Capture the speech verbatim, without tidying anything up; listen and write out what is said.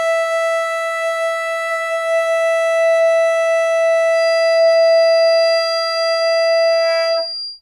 (no speech)